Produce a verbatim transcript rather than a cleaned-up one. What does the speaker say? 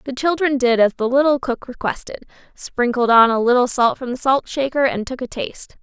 The children did as the little cook requested, sprinkled on a little salt from the salt shaker, and took a taste.